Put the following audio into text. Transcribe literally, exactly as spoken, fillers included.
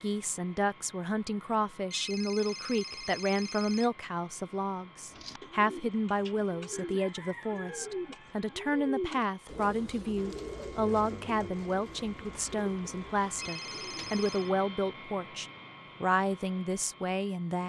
Geese and ducks were hunting crawfish in the little creek that ran from a milk house of logs, half hidden by willows at the edge of the forest, and a turn in the path brought into view a log cabin well chinked with stones and plaster, and with a well-built porch, writhing this way and that.